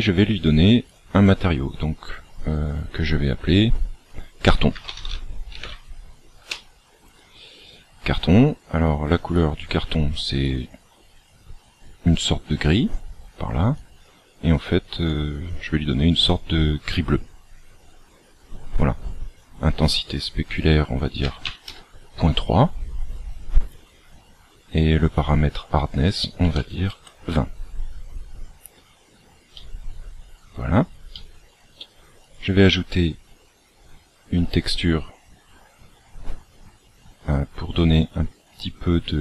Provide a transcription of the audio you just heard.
Je vais lui donner un matériau, donc que je vais appeler carton. Carton, alors la couleur du carton c'est une sorte de gris, par là, et en fait je vais lui donner une sorte de gris bleu. Voilà, intensité spéculaire on va dire 0.3, et le paramètre hardness on va dire 20. Voilà. Je vais ajouter une texture pour donner un petit peu de